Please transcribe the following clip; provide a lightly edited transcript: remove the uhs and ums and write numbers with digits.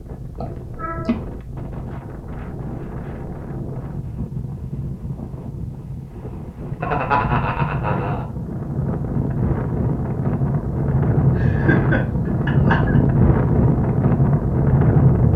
(no speech)